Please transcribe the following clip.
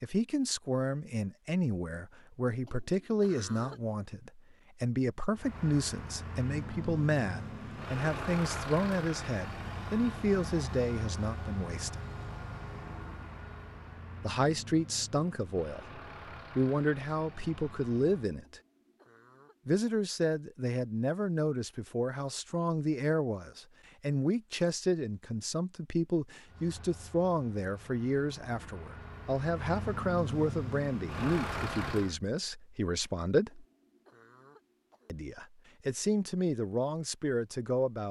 If he can squirm in anywhere where he particularly is not wanted, and be a perfect nuisance and make people mad and have things thrown at his head, then he feels his day has not been wasted. The high street stunk of oil. We wondered how people could live in it. Visitors said they had never noticed before how strong the air was, and weak-chested and consumptive people used to throng there for years afterward. "I'll have half a crown's worth of brandy, neat, if you please, miss," he responded. It seemed to me the wrong spirit to go about